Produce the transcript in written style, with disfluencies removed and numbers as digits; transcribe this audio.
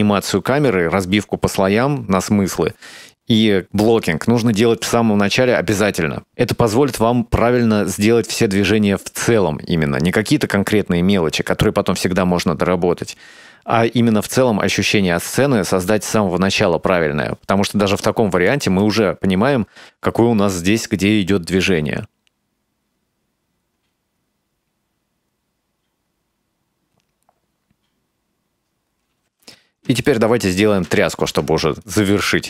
анимацию камеры, разбивку по слоям на смыслы и блокинг нужно делать в самом начале обязательно. Это позволит вам правильно сделать все движения в целом именно, не какие-то конкретные мелочи, которые потом всегда можно доработать, а именно в целом ощущение от сцены создать с самого начала правильное, потому что даже в таком варианте мы уже понимаем, какое у нас здесь, где идет движение. И теперь давайте сделаем тряску, чтобы уже завершить.